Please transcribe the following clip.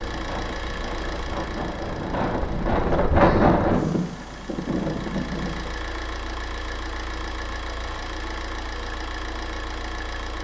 (no speech)